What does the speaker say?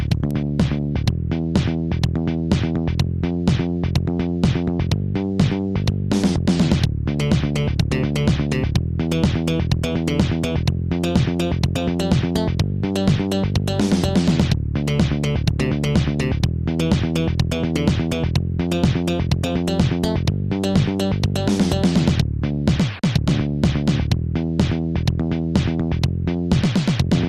(no speech)